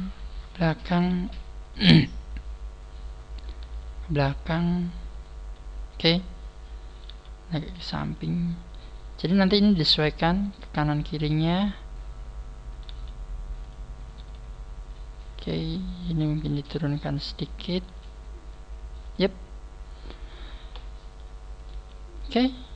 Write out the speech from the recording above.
belakang oke. Naik ke samping, jadi nanti ini disesuaikan ke kanan kirinya. Oke, ini mungkin diturunkan sedikit. Yep. Oke.